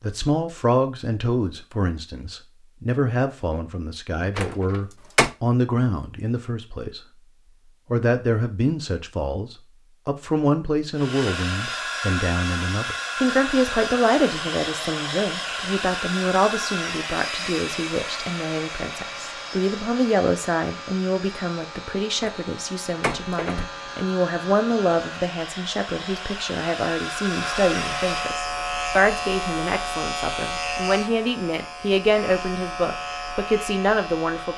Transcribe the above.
That small frogs and toads, for instance, never have fallen from the sky but were on the ground in the first place. Or that there have been such falls, up from one place in a whirlwind, then down in another. King Grumpy was quite delighted to hear that his son was lived, for he thought that he would all the sooner be brought to do as he wished and marry the princess. Breathe upon the yellow side, and you will become like the pretty shepherdess you so much admire, and you will have won the love of the handsome shepherd whose picture I have already seen you studying with interest. Guards gave him an excellent supper, and when he had eaten it, he again opened his book, but could see none of the wonderful